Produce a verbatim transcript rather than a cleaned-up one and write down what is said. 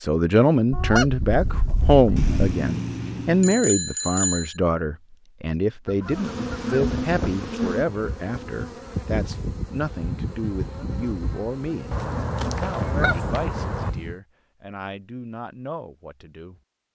So the gentleman turned back home again and married the farmer's daughter. And if they didn't live happy forever after, that's nothing to do with you or me. Now, advice is dear, and I do not know what to do.